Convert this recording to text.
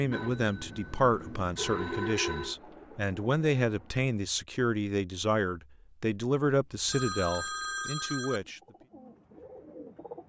agreement with them to depart upon certain conditions. And when they had obtained the security they desired, they delivered up the citadel, into which